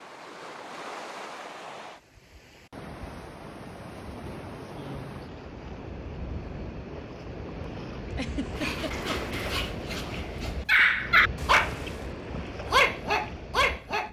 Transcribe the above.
(no speech)